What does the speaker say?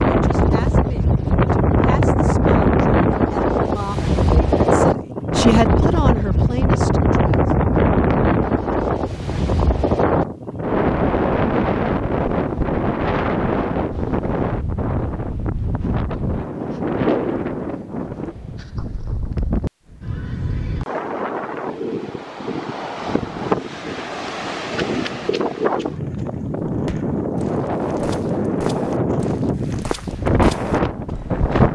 She had put on her plainest dress.